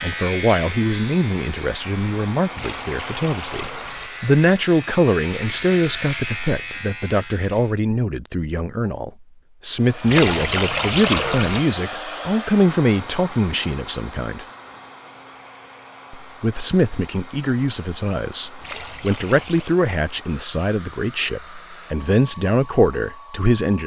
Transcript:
and for a while he was mainly interested in the remarkably clear photography, the natural coloring and stereoscopic effect that the doctor had already noted through young Ernol. Smith nearly overlooked the really fun music, all coming from a talking machine of some kind. With Smith making eager use of his eyes, went directly through a hatch in the side of the great ship, and thence down a corridor to his engine.